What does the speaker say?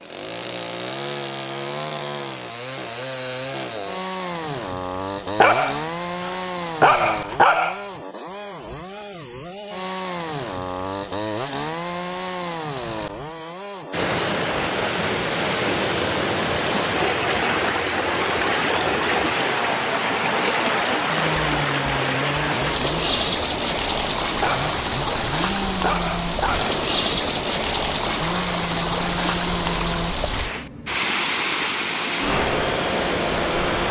(no speech)